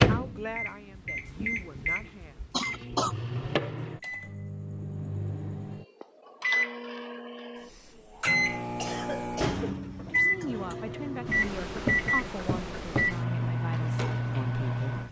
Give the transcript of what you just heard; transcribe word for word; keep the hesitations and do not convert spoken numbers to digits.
How glad I am that you will not have. After seeing you off, I turned back to New York with an awful want of personality in my vitals. On paper,